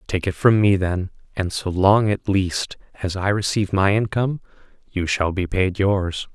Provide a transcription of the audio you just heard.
Take it from me then, and so long at least as I receive my income, you shall be paid yours.